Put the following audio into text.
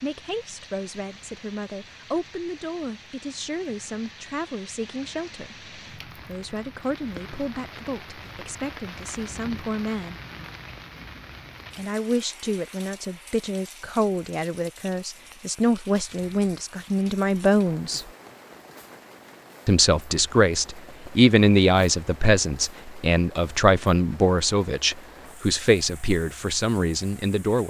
"Make haste, Rose-Red," said her mother. "Open the door. It is surely some traveler seeking shelter." Rose-Red accordingly pulled back the bolt, expecting to see some poor man. "And I wish, too, it were not so bitterly cold," he added with a curse. "This northwesterly wind has gotten into my bones." Himself disgraced, even in the eyes of the peasants and of Trifon Borisovich, whose face appeared for some reason in the doorway.